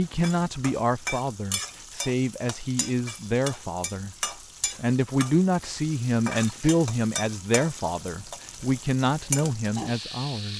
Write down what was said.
He cannot be our Father, save as He is their Father. And if we do not see Him and feel Him as their Father, we cannot know Him as ours.